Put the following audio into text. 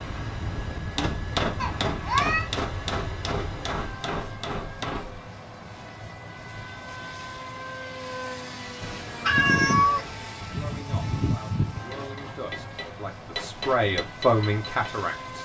Blowing off clouds of whirling dust like the spray of foaming cataracts.